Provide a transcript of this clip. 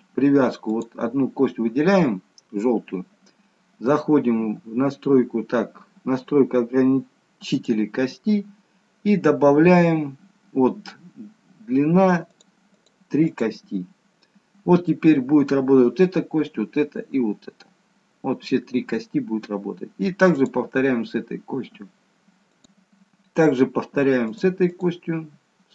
привязку. Вот одну кость выделяем, желтую. Заходим в настройку, так, настройка ограничителей кости. И добавляем вот длина 3 кости. Вот теперь будет работать вот эта кость, вот эта и вот эта. Вот все 3 кости будут работать. И также повторяем с этой костью. Также повторяем с этой костью.